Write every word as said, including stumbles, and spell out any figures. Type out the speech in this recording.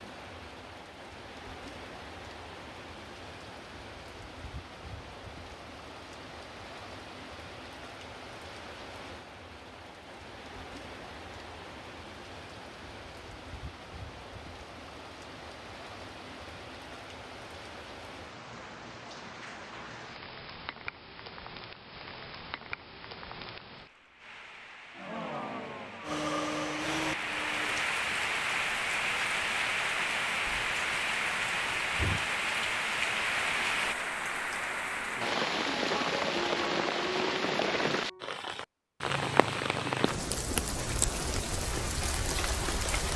(no speech)